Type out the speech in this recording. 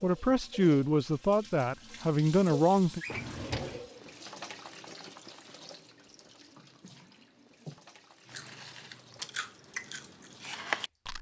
What oppressed Jude was the thought that, having done a wrong thing,